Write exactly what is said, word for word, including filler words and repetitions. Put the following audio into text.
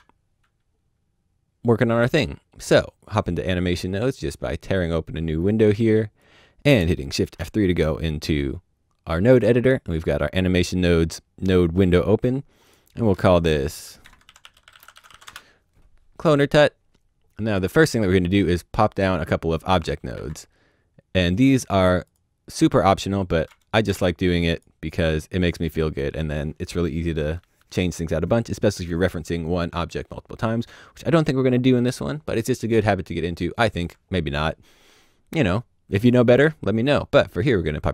working on our thing. So hop into animation nodes just by tearing open a new window here and hitting Shift F three to go into our node editor. And we've got our animation nodes node window open, and we'll call this Cloner Tut. Now the first thing that we're going to do is pop down a couple of object nodes, and these are super optional, but I just like doing it because it makes me feel good, and then it's really easy to change things out a bunch, especially if you're referencing one object multiple times, which I don't think we're going to do in this one, but it's just a good habit to get into. I think, maybe not. You know, if you know better, let me know. But for here, we're going to pop